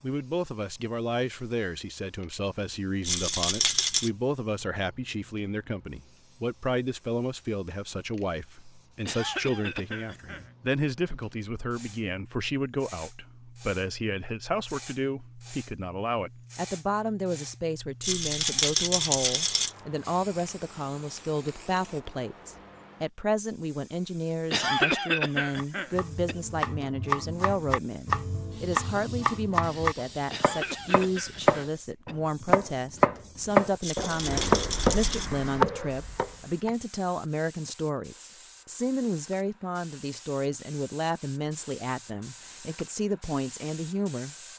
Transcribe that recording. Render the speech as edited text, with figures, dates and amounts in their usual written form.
We would both of us give our lives for theirs, he said to himself as he reasoned upon it. We both of us are happy chiefly in their company. What pride this fellow must feel to have such a wife, and such children taking after him. Then his difficulties with her began, for she would go out. But as he had his housework to do, he could not allow it. At the bottom there was a space where 2 men could go through a hole, and then all the rest of the column was filled with baffle plates. At present, we want engineers, industrial men, good business-like managers, and railroad men. It is hardly to be marveled at that such views should elicit warm protest. Summed up in the comment, Mr. Flynn on the trip began to tell American stories. Seaman was very fond of these stories and would laugh immensely at them, and could see the points and the humor.